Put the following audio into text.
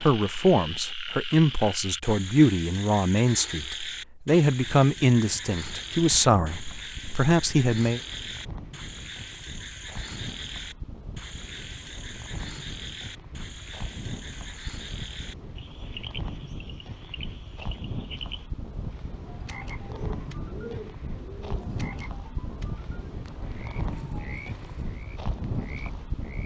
Her reforms, her impulses toward beauty in raw Main Street, they had become indistinct. He was sorry. Perhaps he had made...